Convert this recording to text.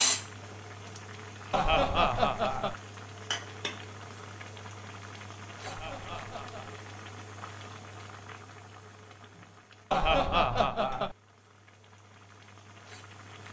(no speech)